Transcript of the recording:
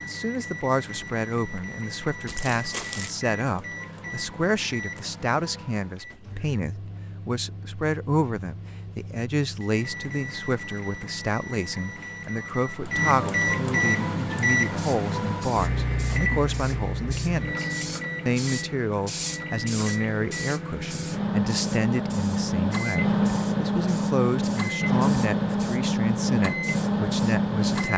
As soon as the bars were spread open and the swifter passed and set up, a square sheet of the stoutest canvas, painted, was spread over them, the edges laced to the swifter with stout lacing, and the crowfoot toggled through the intermediate holes in the bars and the corresponding holes in the canvas, the same material as an ordinary air cushion, and distended in the same way. This was enclosed in a strong net of 3-strand sinnet, which net was attached